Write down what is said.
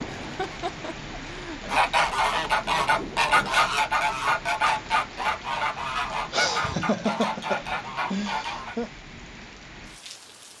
(no speech)